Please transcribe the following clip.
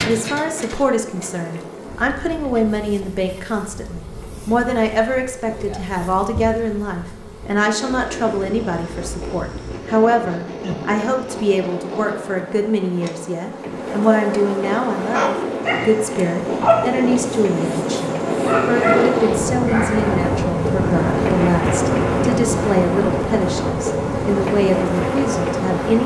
As far as support is concerned, I'm putting away money in the bank constantly, more than I ever expected to have altogether in life, and I shall not trouble anybody for support. However, I hope to be able to work for a good many years yet, and what I'm doing now I love, a good spirit, and are used to invention. For it would have been so easy and natural for her at last to display a little pettishness in the way of a refusal to have any